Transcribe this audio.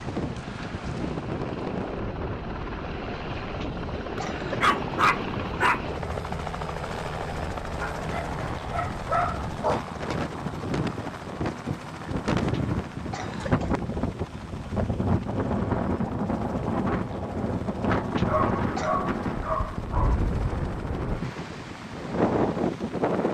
(no speech)